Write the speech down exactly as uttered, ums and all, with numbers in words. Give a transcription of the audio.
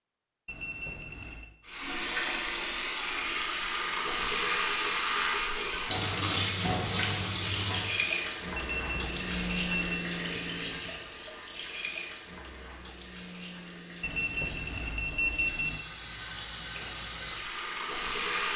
(no speech)